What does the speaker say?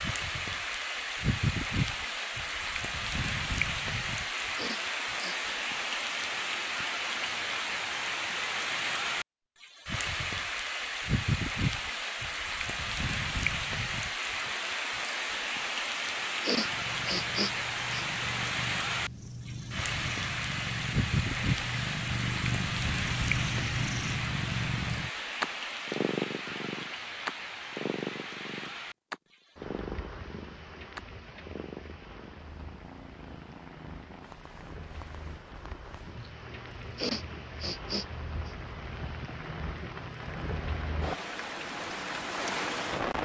(no speech)